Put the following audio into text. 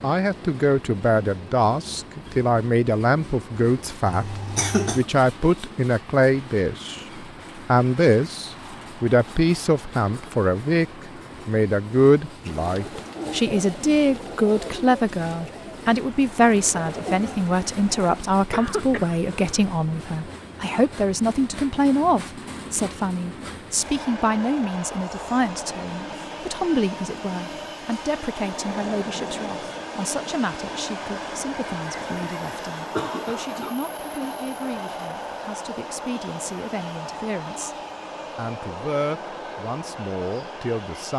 I had to go to bed at dusk till I made a lamp of goat's fat, which I put in a clay dish. And this, with a piece of hemp for a wick, made a good light. She is a dear, good, clever girl, and it would be very sad if anything were to interrupt our comfortable way of getting on with her. I hope there is nothing to complain of, said Fanny, speaking by no means in a defiant tone, but humbly, as it were, and deprecating her ladyship's wrath. On such a matter she could sympathise with Lady Lufton, though she did not completely agree with her as to the expediency of any interference. And to work once more till the sun